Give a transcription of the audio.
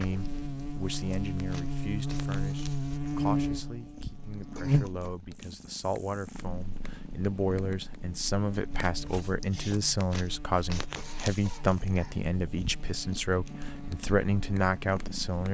stream, which the engineer refused to furnish, cautiously keeping the pressure low because the salt water foamed in the boilers and some of it passed over into the cylinders, causing heavy thumping at the end of each piston stroke and threatening to knock out the cylinder